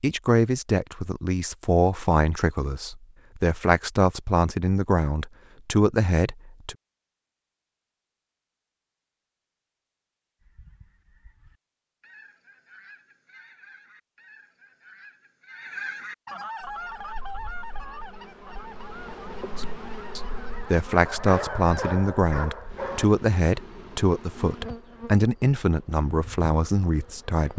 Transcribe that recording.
Each grave is decked with at least 4 fine tricolors. There are flagstaffs planted in the ground, 2 at the head, 2 There are flagstaffs planted in the ground, 2 at the head, 2 at the foot, and an infinite number of flowers and wreaths tied